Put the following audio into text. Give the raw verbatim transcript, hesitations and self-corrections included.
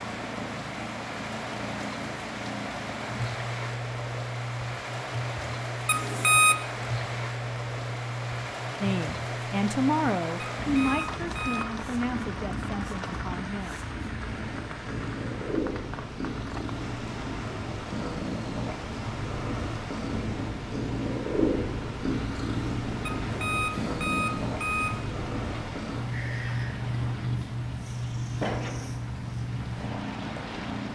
Name. And tomorrow, he might pursue and pronounce a death sentence upon him.